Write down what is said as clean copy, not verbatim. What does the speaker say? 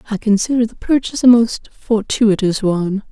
I consider the purchase a most fortuitous one.